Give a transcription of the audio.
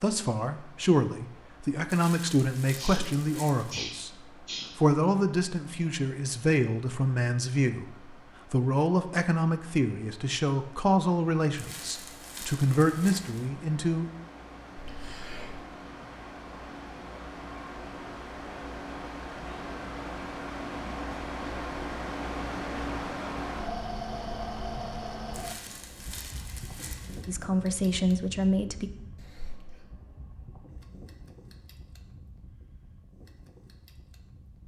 Thus far, surely, the economic student may question the oracles. For though the distant future is veiled from man's view, the role of economic theory is to show causal relations, to convert mystery into these conversations which are made to be